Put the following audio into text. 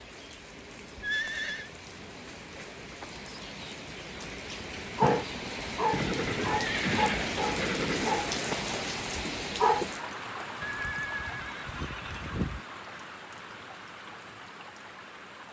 (no speech)